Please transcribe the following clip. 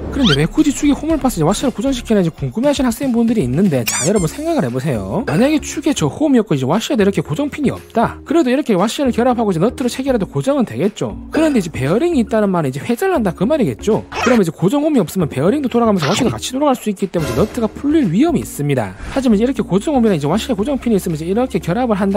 그런데 왜 굳이 축에 호물파스 왓슨을 고정시키는지 궁금해하시는 학생분들이 있는데, 자 여러분 생각을 해보세요. 만약에 축에 저 호음이었고 이제 왓셔에도 이렇게 고정핀이 없다. 그래도 이렇게 왓셔를 결합하고 이제 너트로 체결해도 고정은 되겠죠. 그런데 이제 베어링이 있다는 말은 이제 회전한다 그 말이겠죠. 그러면 이제 고정 홈이 없으면 베어링도 돌아가면서 왓셔도 같이 돌아갈 수 있기 때문에 너트가 풀릴 위험이 있습니다. 하지만 이제 이렇게 고정 홈이랑 이제 왓셔에 고정핀이 있으면 이제 이렇게 결합을 한다